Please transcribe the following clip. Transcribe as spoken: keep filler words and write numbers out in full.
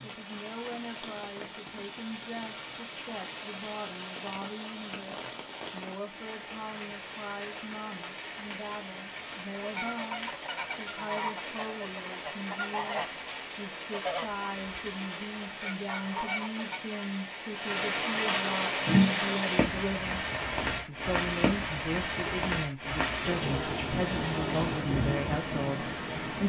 It is no enterprise to take in jest a step the bottom of all the universe, nor for a tongue that cries mama and babble, thereabove, his heart is holy that congealed, his six eyes sitting deep and down to the knee chins trickle the teardrops in the bloody river. And so remained in blissful ignorance of the disturbance which presently resulted in the very household,